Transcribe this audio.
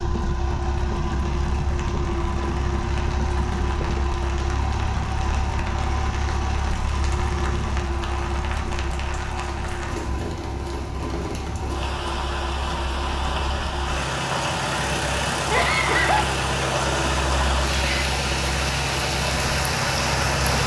(no speech)